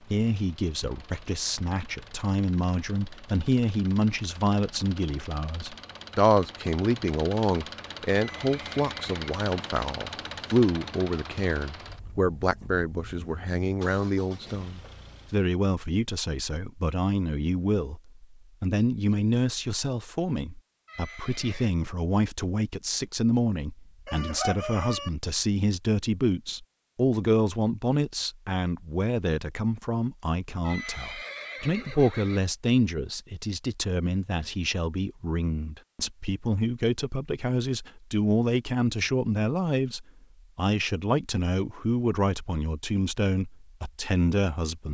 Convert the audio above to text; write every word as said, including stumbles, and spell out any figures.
Here he gives a reckless snatch at thyme and marjoram, and here he munches violets and gillyflowers. Dogs came leaping along, and whole flocks of wildfowl flew over the cairn, where blackberry bushes were hanging round the old stone. Very well for you to say so, but I know you will. And then you may nurse yourself for me. A pretty thing for a wife to wake at six in the morning, and instead of her husband to see his dirty boots. All the girls want bonnets, and where they're to come from I can't tell. To make the porker less dangerous, it is determined that he shall be ringed. People who go to public houses do all they can to shorten their lives. I should like to know who would write upon your tombstone, a tender husband.